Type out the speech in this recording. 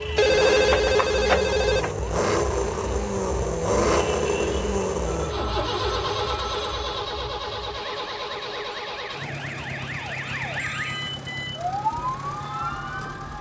(no speech)